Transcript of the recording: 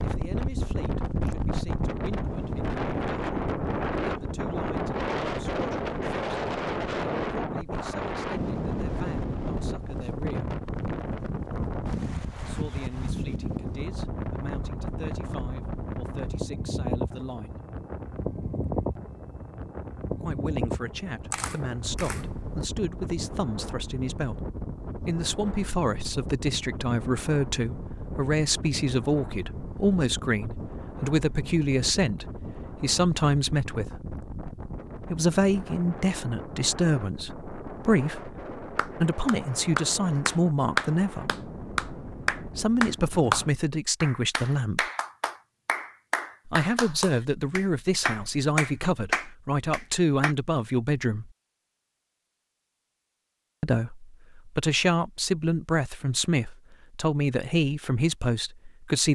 If the enemy's fleet should be seen to windward in communication, let the two lines of the squadron confuse, they will probably be so extended that their van will not succour their rear. Saw the enemy's fleet in Cadiz, amounting to 35 or 36 sail of the line. Quite willing for a chat, the man stopped and stood with his thumbs thrust in his belt. In the swampy forests of the district I have referred to, a rare species of orchid, almost green, and with a peculiar scent, is sometimes met with. It was a vague, indefinite disturbance, brief, and upon it ensued a silence more marked than ever. Some minutes before, Smith had extinguished the lamp. I have observed that the rear of this house is ivy-covered, right up to and above your bedroom. But a sharp, sibilant breath from Smith told me that he, from his post, could see